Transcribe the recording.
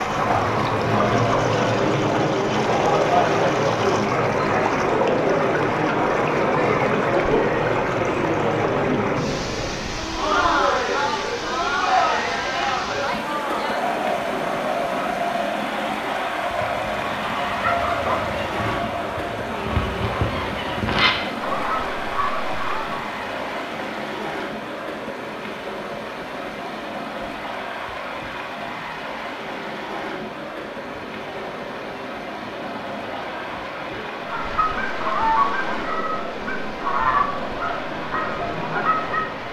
(no speech)